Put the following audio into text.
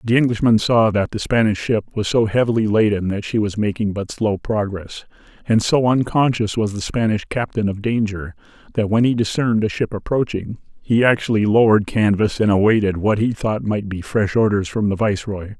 The Englishman saw that the Spanish ship was so heavily laden that she was making but slow progress, and so unconscious was the Spanish captain of danger that when he discerned a ship approaching, he actually lowered canvas and awaited what he thought might be fresh orders from the viceroy.